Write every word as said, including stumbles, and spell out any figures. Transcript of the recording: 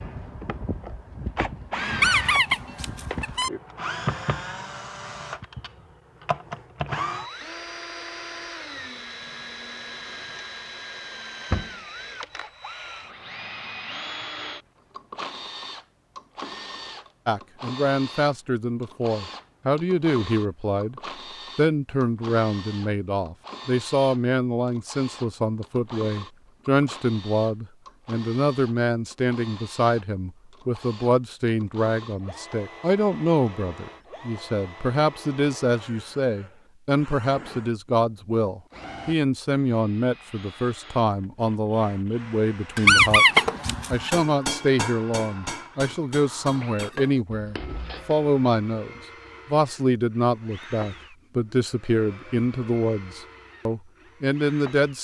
Back and ran faster than before. "How do you do?" he replied, then turned round and made off. They saw a man lying senseless on the footway, drenched in blood, and another man standing beside him with a blood-stained rag on a stick. "I don't know, brother," he said. "Perhaps it is as you say, and perhaps it is God's will." He and Semyon met for the first time on the line midway between the huts. "I shall not stay here long. I shall go somewhere, anywhere. Follow my nose." Vasily did not look back, but disappeared into the woods. And in the dead